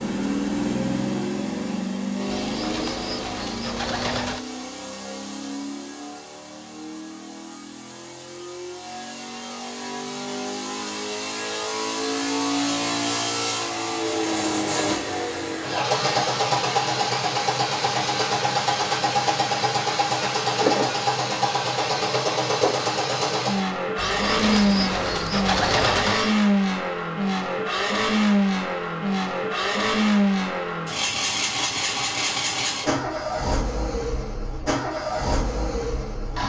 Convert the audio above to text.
(no speech)